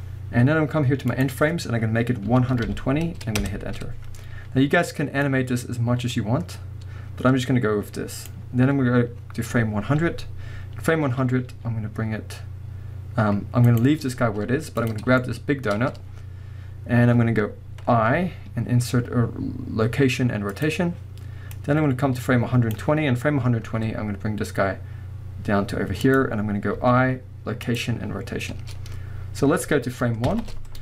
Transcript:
And then I'm come here to my end frames and I can make it 120. I'm going to hit enter. Now you guys can animate this as much as you want, but I'm just going to go with this. Then I'm going to go to frame 100. Frame 100, I'm going to bring it, I'm going to leave this guy where it is, but I'm going to grab this big donut and I'm going to go I and insert a location and rotation. Then I'm going to come to frame 120, and frame 120 I'm going to bring this guy down to over here, and I'm going to go I, location and rotation. So let's go to frame 1.